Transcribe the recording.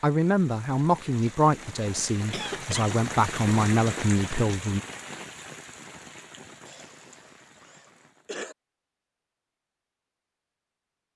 I remember how mockingly bright the day seemed as I went back on my melancholy pilgrim.